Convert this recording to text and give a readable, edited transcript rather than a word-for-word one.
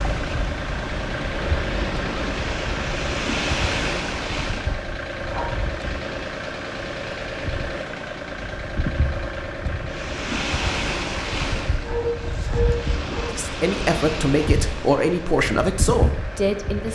Any effort to make it or any portion of it so. Dead in the